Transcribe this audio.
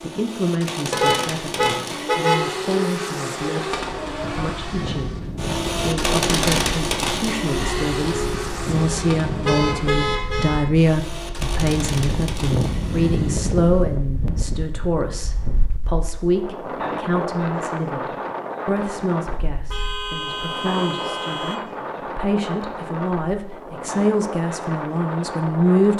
The inflammation is spectacular, and in the formation of blood, much itching, with often constitutional disturbance, nausea, vomiting, diarrhea, pains in the gut, breathing slow and stertorous, pulse weak, countenance livid, breath smells of gas, there is profound disturbance. Patient, if alive, exhales gas from the lungs when removed